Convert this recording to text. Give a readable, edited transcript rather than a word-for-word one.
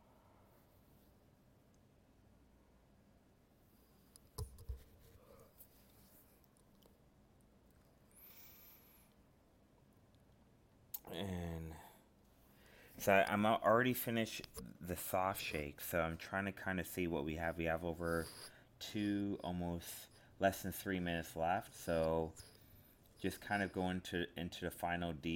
And so I'm already finished the soft shake, so I'm trying to kind of see what we have. We have over almost less than 3 minutes left, so just kind of going into the final